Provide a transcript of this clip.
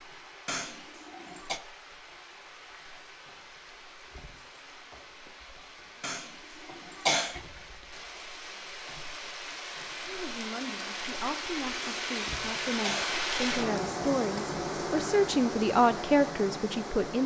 As a Londoner, he often walked the streets half the night, thinking out stories, or searching for the odd characters which he put in